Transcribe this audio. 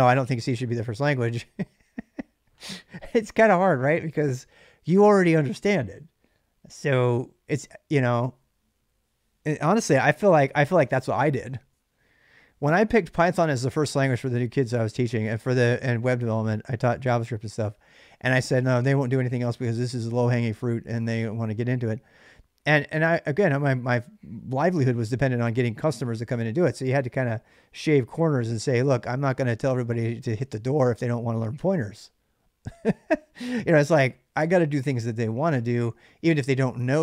No, I don't think C should be the first language. It's kind of hard, right? Because you already understand it. So it's, you know, honestly, I feel like that's what I did. When I picked Python as the first language for the new kids I was teaching, and web development, I taught JavaScript and stuff. And I said, no, they won't do anything else because this is low hanging fruit and they want to get into it. And I, again, my livelihood was dependent on getting customers to come in and do it. So you had to kind of shave corners and say, look, I'm not going to tell everybody to hit the door if they don't want to learn pointers. You know, it's like, I got to do things that they want to do, even if they don't know